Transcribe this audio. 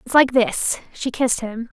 It's like this. She kissed him.